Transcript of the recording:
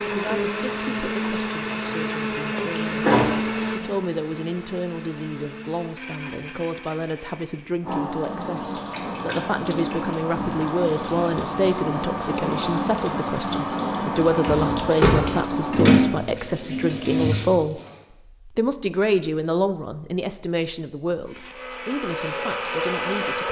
And I was 50 put the question to the Surgeon of the Internal. He told me there was an internal disease of long-standing caused by Leonard's habit of drinking to excess, that the fact of his becoming rapidly worse while in a state of intoxication settled the question as to whether the last fatal attack was caused by excessive drinking or a fall. They must degrade you in the long run, in the estimation of the world, even if in fact they do not need you to